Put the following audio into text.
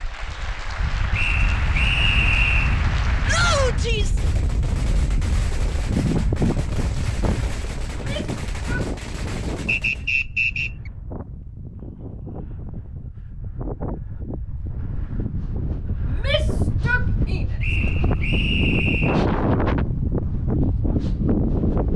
Oh, jeez!